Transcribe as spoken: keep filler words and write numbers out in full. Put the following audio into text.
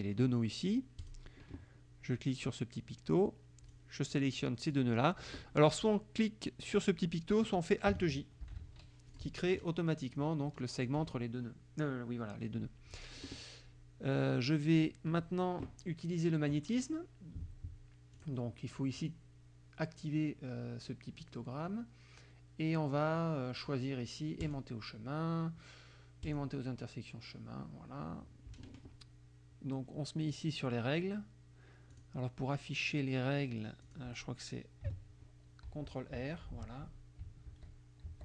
les deux nœuds ici. Je clique sur ce petit picto. Je sélectionne ces deux nœuds-là. Alors, soit on clique sur ce petit picto, soit on fait Alt J, qui crée automatiquement donc, le segment entre les deux nœuds. Euh, oui, voilà, les deux nœuds. Euh, je vais maintenant utiliser le magnétisme. Donc, il faut ici activer euh, ce petit pictogramme. Et on va euh, choisir ici aimanter au chemin, aimanter aux intersections chemin. Voilà. Donc, on se met ici sur les règles. Alors pour afficher les règles, euh, je crois que c'est contrôle R, voilà.